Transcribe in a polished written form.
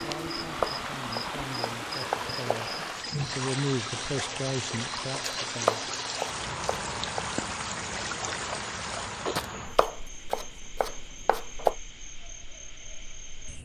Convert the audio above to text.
To remove the frustration that cracks the car.